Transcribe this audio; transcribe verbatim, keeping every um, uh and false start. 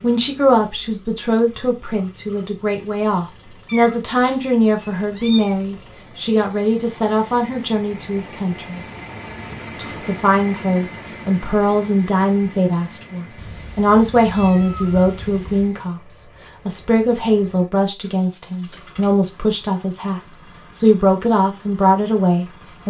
When she grew up, she was betrothed to a prince who lived a great way off, and as the time drew near for her to be married, she got ready to set off on her journey to his country. Took the fine clothes and pearls and diamonds they'd asked for, and on his way home, as he rode through a green copse, a sprig of hazel brushed against him and almost pushed off his hat, so he broke it off and brought it away,